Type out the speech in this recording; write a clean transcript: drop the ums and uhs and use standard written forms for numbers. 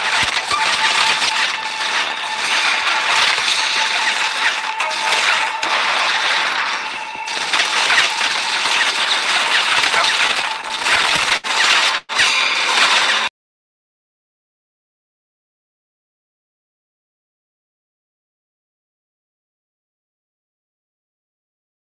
(no speech)